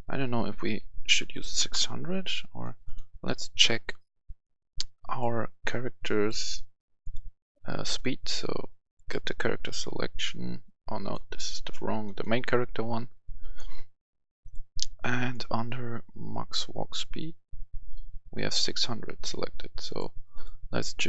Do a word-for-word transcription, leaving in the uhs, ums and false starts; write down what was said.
I don't know if we should use six hundred, or let's check our characters uh, speed. So get the character selection. Oh no, this is the wrong, the main character one. And under max walk speed we have six hundred selected. So let's just